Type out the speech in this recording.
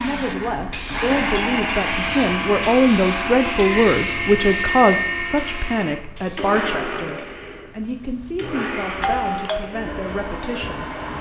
Nevertheless, Bill believed that to him were owing those dreadful words which had caused such panic at Barchester, and he conceived himself bound to prevent their repetition.